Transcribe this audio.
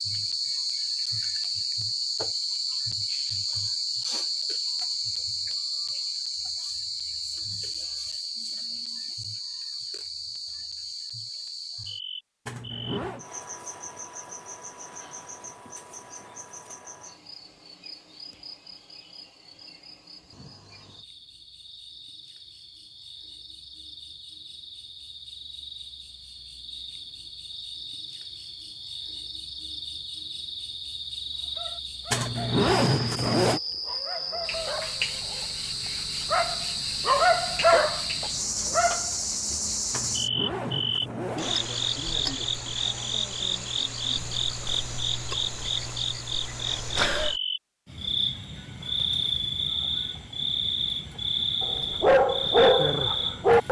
(no speech)